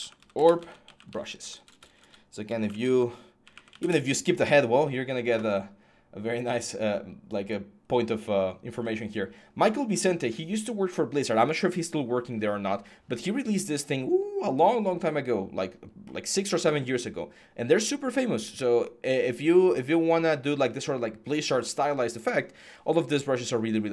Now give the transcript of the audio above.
Orb brushes. So again, even if you skipped ahead, well, you're gonna get a very nice like a point of information here. Michael Vicente, he used to work for Blizzard. I'm not sure if he's still working there or not, but he released this thing a long time ago, like 6 or 7 years ago, and they're super famous. So if you wanna do like this sort of like Blizzard stylized effect, all of these brushes are really